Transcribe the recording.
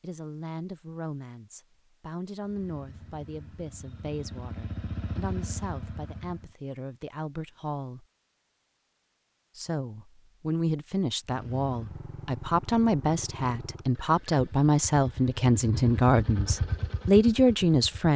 It is a land of romance, bounded on the north by the abyss of Bayswater, and on the south by the amphitheatre of the Albert Hall. So, when we had finished that wall, I popped on my best hat and popped out by myself into Kensington Gardens. Lady Georgina's friend